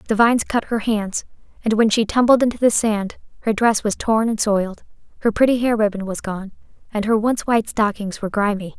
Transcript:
The vines cut her hands, and when she tumbled into the sand, her dress was torn and soiled. Her pretty hair ribbon was gone, and her once white stockings were grimy.